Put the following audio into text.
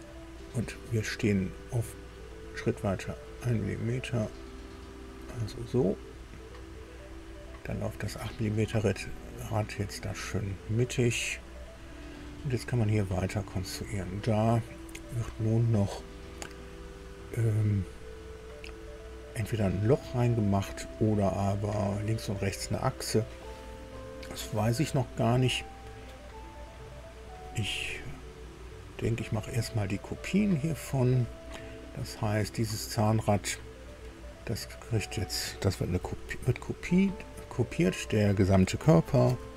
Und wir stehen auf Schritt weiter 1 mm, also so. Dann läuft das 8 mm Rad jetzt da schön mittig. Und jetzt kann man hier weiter konstruieren. Da wird nun noch entweder ein Loch reingemacht oder aber links und rechts eine Achse. Das weiß ich noch gar nicht. Ich denke, ich mache erstmal die Kopien hiervon. Das heißt, dieses Zahnrad, das kriegt jetzt, das wird kopiert, der gesamte Körper.